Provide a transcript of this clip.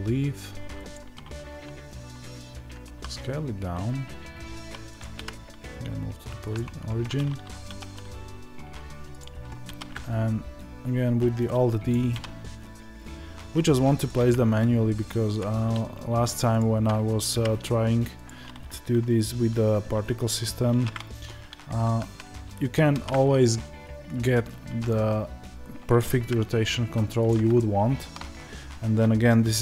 Leave. Scale it down. Again, move to the origin. And again with the Alt-D, we just want to place them manually because last time when I was trying to do this with the particle system, you can always get the perfect rotation control you would want, and then again this